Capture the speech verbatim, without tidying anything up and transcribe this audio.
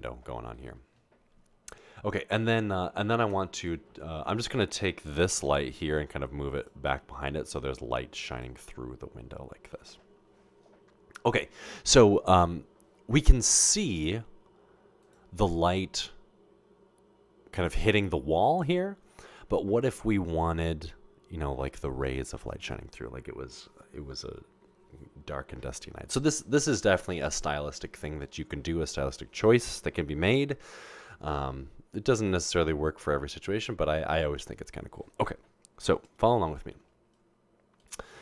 going on here. Okay, and then uh, and then I want to, uh, I'm just going to take this light here and kind of move it back behind it so there's light shining through the window like this. Okay, so um, we can see the light kind of hitting the wall here, but what if we wanted, you know, like the rays of light shining through, like it was, it was a dark and dusty night. So this, this is definitely a stylistic thing that you can do, a stylistic choice that can be made. Um, it doesn't necessarily work for every situation, but I, I always think it's kind of cool. Okay, so follow along with me.